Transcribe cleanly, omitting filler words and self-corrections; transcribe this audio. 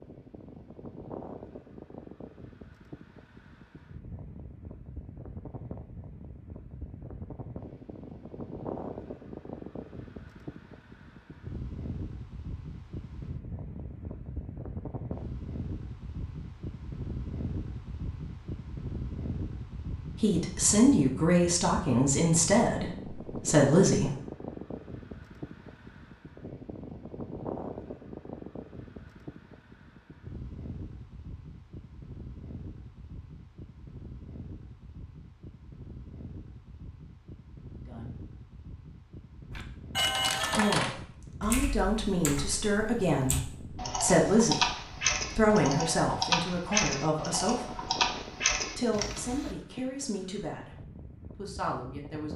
"He'd send you gray stockings instead," said Lizzie. "Oh, I don't mean to stir again," said Lizzie, throwing herself into a corner of a sofa, "till somebody carries me to bed." Who saw yet there was